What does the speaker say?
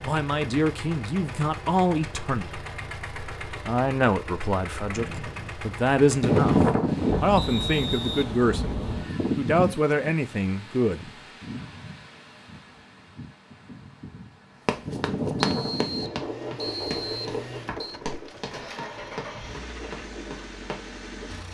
Why, my dear king, you've got all eternity. I know it, replied Frederick, but that isn't enough. I often think of the good Gerson, who doubts whether anything good.